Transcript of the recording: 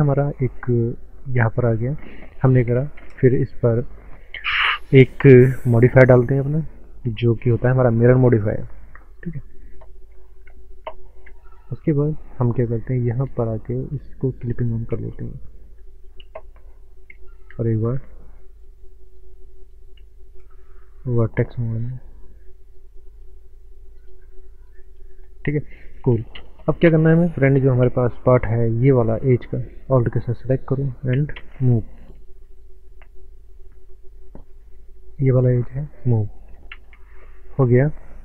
हमारा एक यहाँ पर आ गया, हमने करा। फिर इस पर एक मॉडिफायर डालते हैं अपना, जो कि होता है हमारा मिरर मॉडिफायर, ठीक है। उसके बाद हम क्या करते हैं, यहाँ पर आके इसको क्लिपिंग ऑन कर लेते हैं और एक बार वर्टेक्स मोड में, ठीक है। कूल। अब क्या करना है हमें फ्रेंड, जो हमारे पास पार्ट है ये वाला एज का, ऑल्ट के साथ सेलेक्ट करो एंड मूव। ये वाला एज है, मूव हो गया।